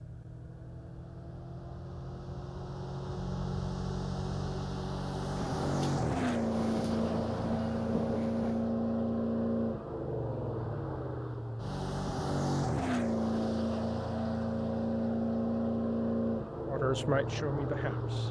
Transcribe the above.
Others might show me the house.